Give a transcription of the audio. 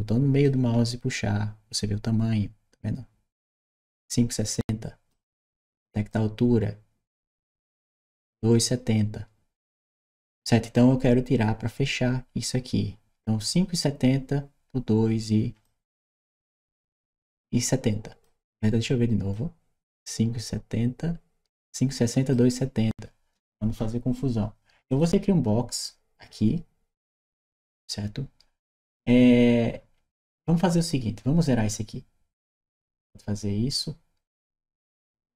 Botão no meio do mouse e puxar. Você vê o tamanho. Tá vendo? 5,60. Detecta a altura. 2,70. Certo? Então eu quero tirar para fechar isso aqui. Então 5,70 por 2,70. Deixa eu ver de novo. 5,70. 5,60, 2,70. Para não fazer confusão. Então você cria um box aqui. Certo? Vamos fazer o seguinte. Vamos zerar isso aqui. Vou fazer isso.